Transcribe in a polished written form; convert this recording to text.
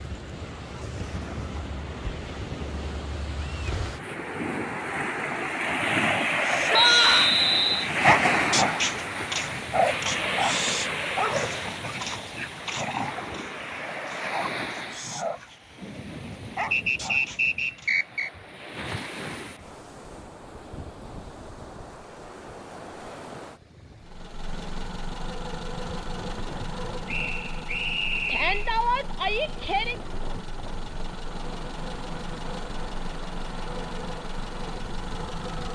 $10? Are you kidding?